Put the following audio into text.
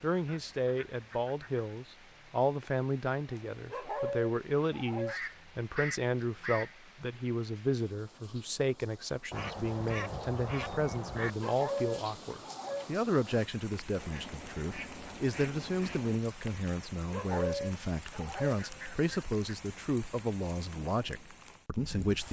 During his stay at Bald Hills, all the family dined together, but they were ill at ease, and Prince Andrew felt that he was a visitor for whose sake an exception was being made, and that his presence made them all feel awkward. The other objection to this definition of truth is that it assumes the meaning of coherence known, whereas in fact coherence presupposes the truth of the laws of logic, in which